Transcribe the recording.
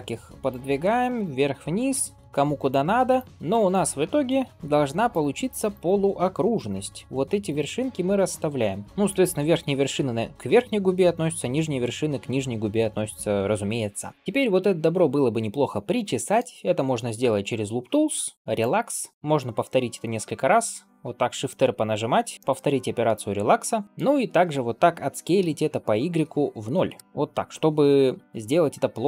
Их пододвигаем вверх-вниз, кому куда надо, но у нас в итоге должна получиться полуокружность. Вот эти вершинки мы расставляем. Ну, соответственно, верхние вершины к верхней губе относятся, нижние вершины к нижней губе относятся, разумеется. Теперь вот это добро было бы неплохо причесать. Это можно сделать через Loop Tools, Relax. Можно повторить это несколько раз. Вот так Shift-R понажимать, повторить операцию релакса. Ну и также вот так отскейлить это по Y в 0. Вот так, чтобы сделать это плотно.